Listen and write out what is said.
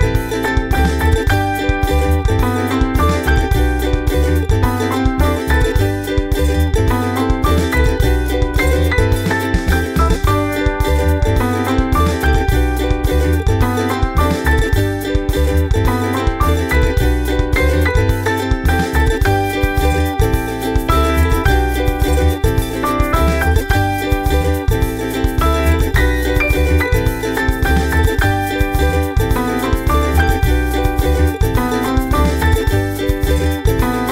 (no speech)